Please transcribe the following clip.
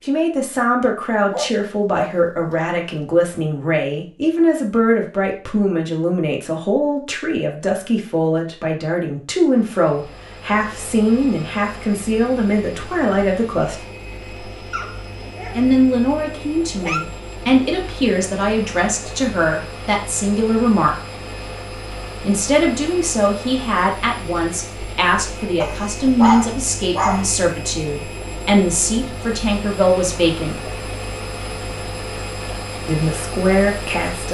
She made the somber crowd cheerful by her erratic and glistening ray, even as a bird of bright plumage illuminates a whole tree of dusky foliage by darting to and fro, half seen and half concealed amid the twilight of the cluster. And then Lenora came to me, and it appears that I addressed to her that singular remark. Instead of doing so, he had at once asked for the accustomed means of escape from his servitude, and the seat for Tankerville was vacant. In the square cast